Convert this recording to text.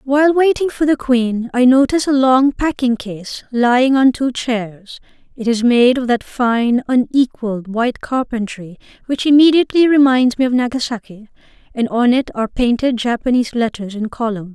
While waiting for the Queen, I notice a long packing case lying on 2 chairs. It is made of that fine, unequaled white carpentry which immediately reminds me of Nagasaki, and on it are painted Japanese letters in column.